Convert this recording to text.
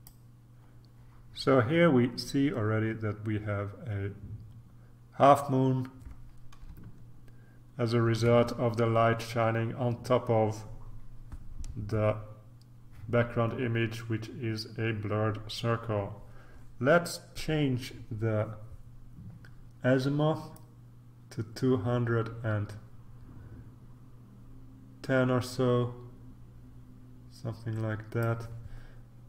So here we see already that we have a half moon as a result of the light shining on top of the background image, which is a blurred circle. Let's change the azimuth to 210 or so, something like that.